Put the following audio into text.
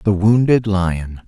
The Wounded Lion.